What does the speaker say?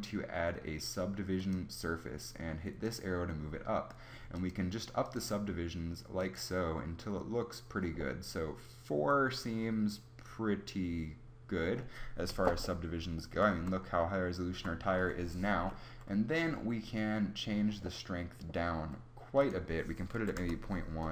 to add a subdivision surface and hit this arrow to move it up. And we can just up the subdivisions like so until it looks pretty good. So 4 seems pretty good as far as subdivisions go. I mean, look how high resolution our tire is now. And then we can change the strength down quite a bit. We can put it at maybe 0.1